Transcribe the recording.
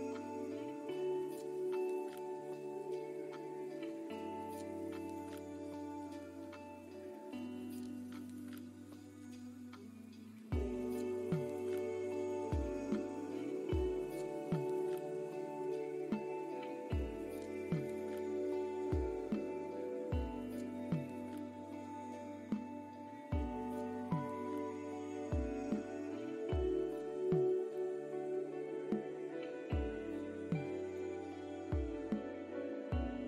(no speech)